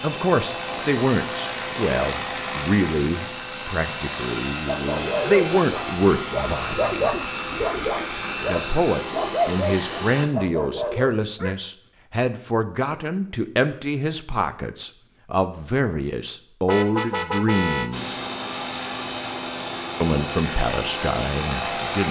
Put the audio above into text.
Of course, they weren't, well, really, practically, they weren't worth buying. The poet, in his grandiose carelessness, had forgotten to empty his pockets of various old dreams. Woman from Palestine